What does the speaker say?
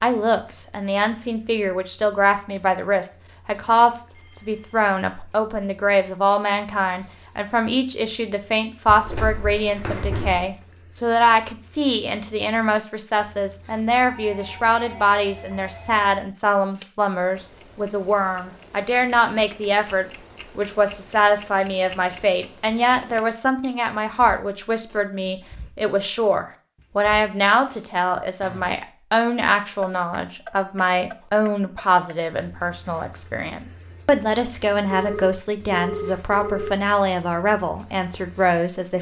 I looked, and the unseen figure which still grasped me by the wrist had caused to be thrown open the graves of all mankind, and from each issued the faint phosphoric radiance of decay, so that I could see into the innermost recesses, and there view the shrouded bodies in their sad and solemn slumbers with the worm. I dared not make the effort which was to satisfy me of my fate, and yet there was something at my heart which whispered me it was sure. What I have now to tell is of my own actual knowledge, of my own positive and personal experience. "Let us go and have a ghostly dance as a proper finale of our revel," answered Rose, as they